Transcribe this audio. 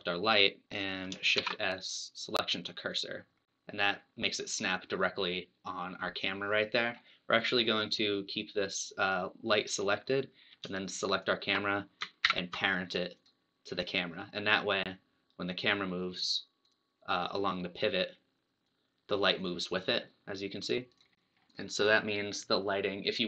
our light, and Shift S selection to cursor, and that makes it snap directly on our camera right there. We're actually going to keep this light selected and then select our camera and parent it to the camera, and that way when the camera moves along the pivot, the light moves with it, as you can see. And so that means the lighting, if you